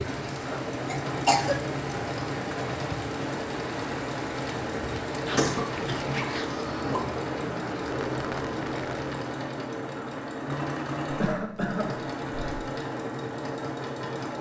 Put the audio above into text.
(no speech)